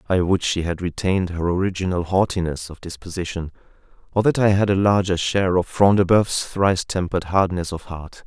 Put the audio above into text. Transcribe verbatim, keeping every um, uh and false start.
I would she had retained her original haughtiness of disposition, or that I had a larger share of Front de Boeuf's thrice-tempered hardness of heart.